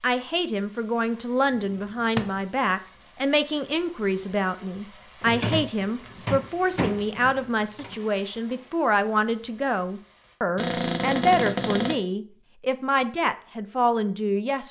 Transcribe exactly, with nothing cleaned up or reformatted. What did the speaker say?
I hate him for going to London behind my back and making inquiries about me. I hate him for forcing me out of my situation before I wanted to go. And better for me if my debt had fallen due yesterday.